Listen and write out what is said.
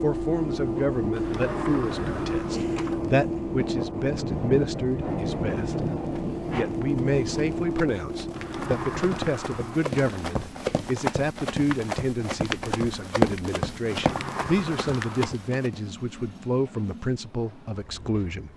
For forms of government let fools contest. That which is best administered is best. Yet we may safely pronounce that the true test of a good government is its aptitude and tendency to produce a good administration. These are some of the disadvantages which would flow from the principle of exclusion.